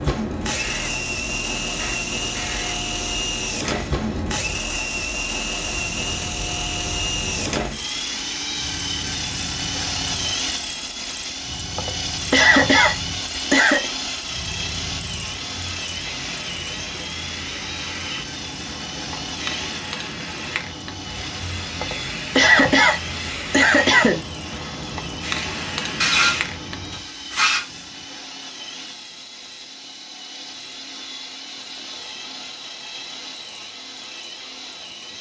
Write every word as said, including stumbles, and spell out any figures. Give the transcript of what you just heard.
(no speech)